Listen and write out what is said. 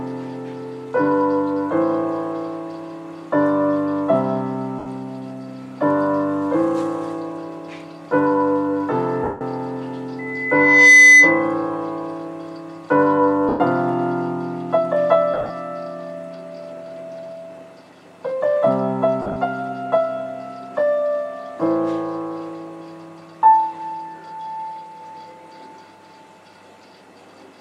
(no speech)